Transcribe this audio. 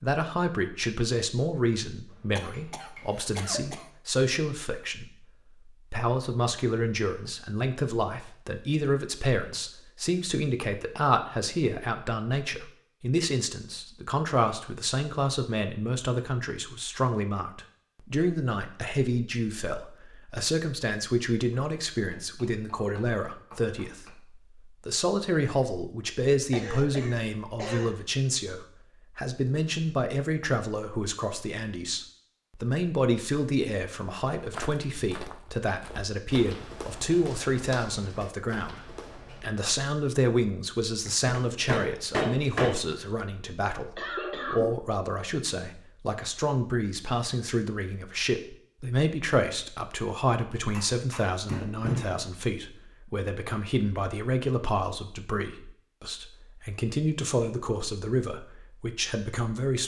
that a hybrid should possess more reason, memory, obstinacy, social affection, powers of muscular endurance, and length of life than either of its parents seems to indicate that art has here outdone nature. In this instance, the contrast with the same class of men in most other countries was strongly marked. During the night, a heavy dew fell, a circumstance which we did not experience within the Cordillera, 30th. The solitary hovel, which bears the imposing name of Villa Vicencio, has been mentioned by every traveller who has crossed the Andes. The main body filled the air from a height of 20 feet to that, as it appeared, of 2,000 or 3,000 above the ground, and the sound of their wings was as the sound of chariots of many horses running to battle, or rather I should say, like a strong breeze passing through the rigging of a ship. They may be traced up to a height of between 7,000 and 9,000 feet, where they become hidden by the irregular piles of debris, and continued to follow the course of the river, which had become very small.